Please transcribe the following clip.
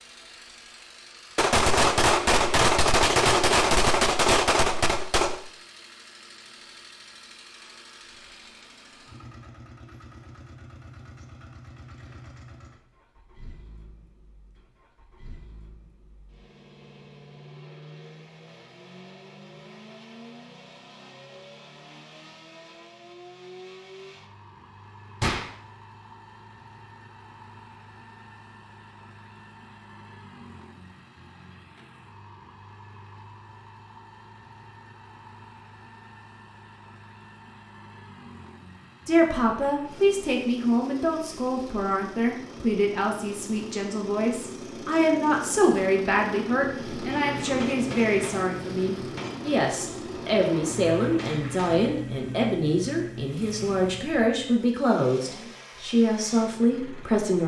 "Dear Papa, please take me home and don't scold poor Arthur," pleaded Elsie's sweet, gentle voice. "I am not so very badly hurt, and I am sure he is very sorry for me." Yes, every Salem and Zion and Ebenezer in his large parish would be closed, she asked softly, pressing her